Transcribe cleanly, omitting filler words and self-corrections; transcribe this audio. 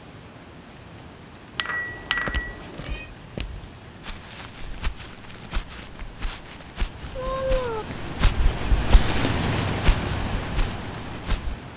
(no speech)